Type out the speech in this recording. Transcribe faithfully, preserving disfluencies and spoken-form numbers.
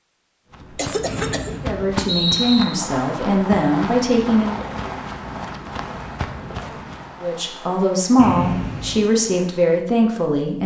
Endeavor to maintain herself and them by taking advantage which, although small, she received very thankfully